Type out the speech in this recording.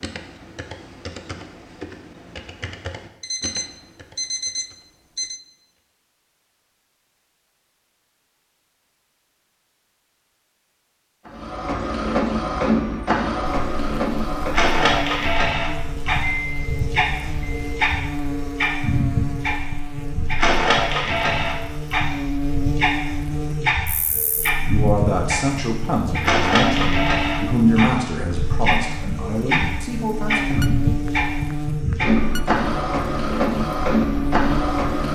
Sancho Panza, to whom your master has promised an island. Seaboard Panza.